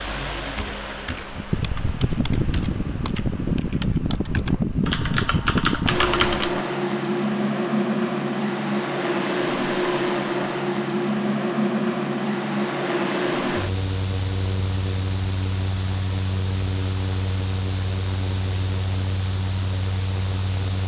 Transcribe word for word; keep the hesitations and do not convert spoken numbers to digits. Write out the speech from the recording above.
(no speech)